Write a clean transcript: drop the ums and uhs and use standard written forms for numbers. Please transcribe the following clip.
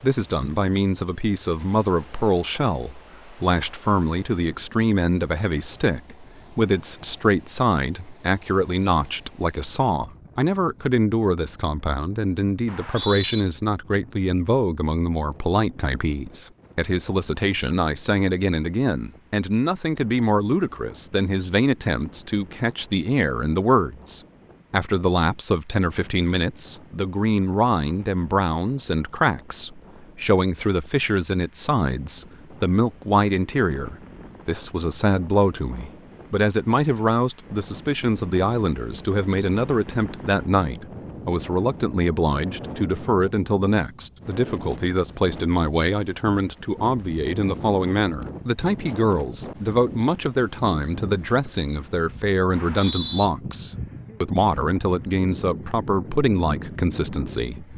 This is done by means of a piece of mother-of-pearl shell, lashed firmly to the extreme end of a heavy stick, with its straight side accurately notched like a saw. I never could endure this compound, and indeed the preparation is not greatly in vogue among the more polite typees. At his solicitation, I sang it again and again, and nothing could be more ludicrous than his vain attempts to catch the air in the words. After the lapse of 10 or 15 minutes, the green rind embrowns and cracks, showing through the fissures in its sides the milk-white interior. This was a sad blow to me, but as it might have roused the suspicions of the islanders to have made another attempt that night, I was reluctantly obliged to defer it until the next. The difficulty thus placed in my way I determined to obviate in the following manner. The Typee girls devote much of their time to the dressing of their fair and redundant locks with water until it gains a proper pudding-like consistency.